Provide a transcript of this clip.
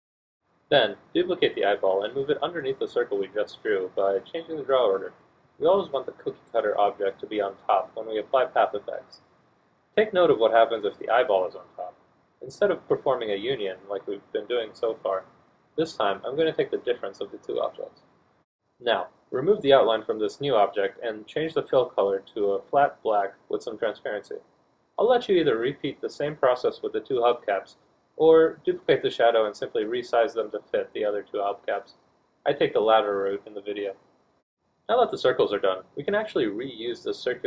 Then, duplicate the eyeball and move it underneath the circle we just drew by changing the draw order. We always want the cookie cutter object to be on top when we apply path effects. Take note of what happens if the eyeball is on top. Instead of performing a union like we've been doing so far, this time I'm going to take the difference of the two objects. Now, remove the outline from this new object and change the fill color to a flat black with some transparency. I'll let you either repeat the same process with the two hubcaps, or duplicate the shadow and simply resize them to fit the other two hubcaps. I take the latter route in the video. Now that the circles are done, we can actually reuse this circular